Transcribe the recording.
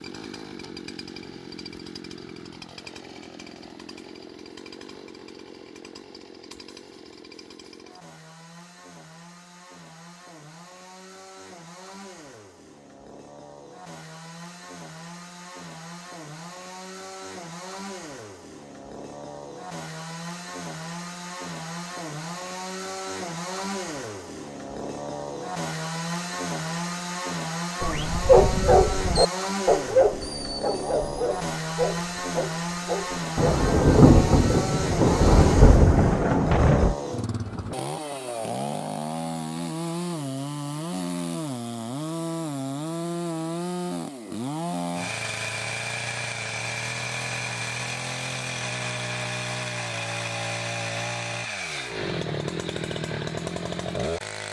(no speech)